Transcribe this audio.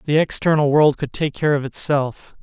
The external world could take care of itself.